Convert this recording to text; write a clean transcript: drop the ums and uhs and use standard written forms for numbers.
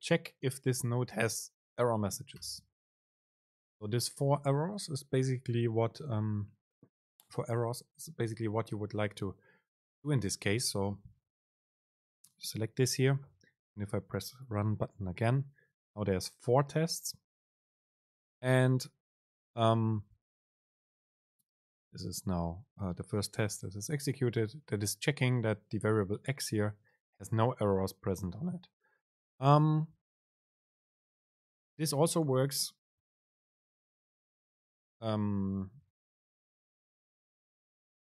check if this node has error messages. So this for errors is basically what you would like to do in this case. So select this here, and if I press run button again, now there's 4 tests, and this is now the first test that is executed, that is checking that the variable x here has no errors present on it. This also works